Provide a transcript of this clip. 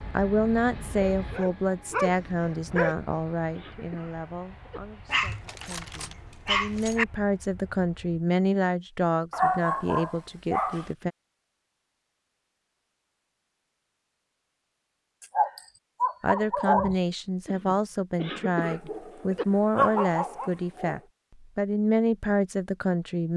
I will not say a full-blood staghound is not alright in a level, unobstructed country, but in many parts of the country, many large dogs would not be able to get through the fence. Other combinations have also been tried, with more or less good effect, but in many parts of the country,